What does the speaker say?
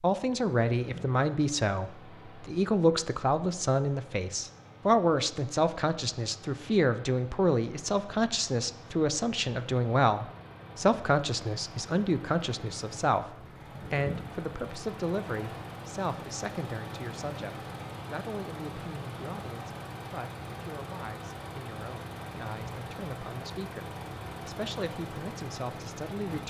All things are ready if the mind be so. The eagle looks the cloudless sun in the face. Far worse than self-consciousness through fear of doing poorly is self-consciousness through assumption of doing well. Self-consciousness is undue consciousness of self, and, for the purpose of delivery, self is secondary to your subject, not only in the opinion of the audience, but, if you are wise, in your own, the eyes that turn upon the speaker, especially if he permits himself to steadily return